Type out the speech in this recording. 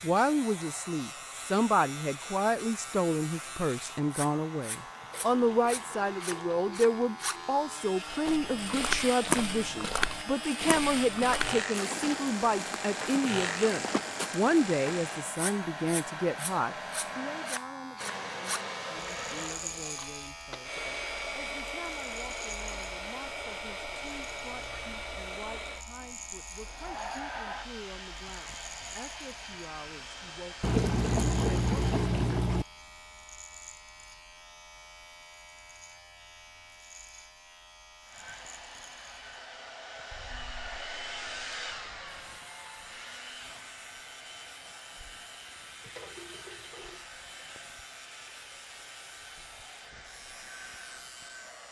While he was asleep, somebody had quietly stolen his purse and gone away. On the right side of the road, there were also plenty of good shrubs and bushes, but the camel had not taken a single bite at any of them. One day, as the sun began to get hot, he lay down on the ground near the roadway and fell asleep. As the camel walked along, the marks of his 2 front feet and right hind foot were quite deep and clear on the ground. After a few hours, he woke up.